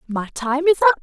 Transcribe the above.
My time is up.